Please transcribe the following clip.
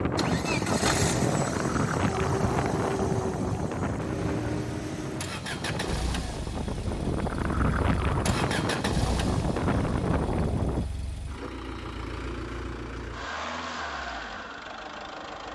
(no speech)